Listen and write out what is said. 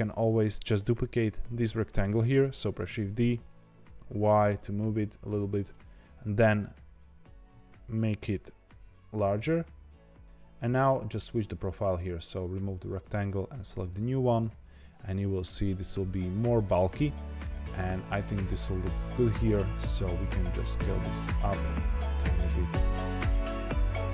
can always just duplicate this rectangle here. So press Shift D, Y to move it a little bit, and then make it larger. And now just switch the profile here. So remove the rectangle and select the new one, and you will see this will be more bulky, and I think this will look good here. So we can just scale this up a tiny bit.